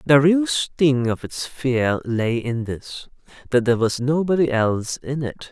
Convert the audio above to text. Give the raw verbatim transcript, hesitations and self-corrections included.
The real sting of its fear lay in this, that there was nobody else in it.